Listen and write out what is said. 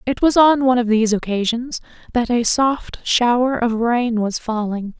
It was on one of these occasions that a soft shower of rain was falling,